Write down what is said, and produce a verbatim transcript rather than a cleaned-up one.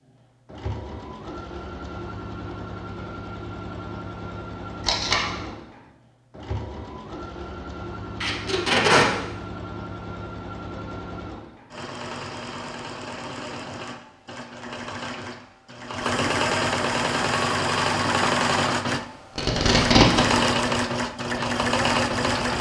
(no speech)